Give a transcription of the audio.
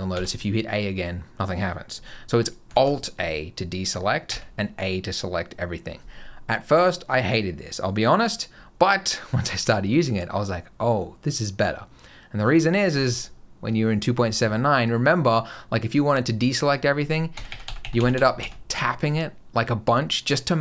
You'll notice if you hit A again, nothing happens. So it's Alt-A to deselect and A to select everything. At first, I hated this, I'll be honest, but once I started using it, I was like, oh, this is better. And the reason is when you're in 2.79, remember, like if you wanted to deselect everything, you ended up tapping it like a bunch just to